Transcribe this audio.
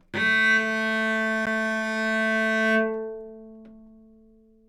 (no speech)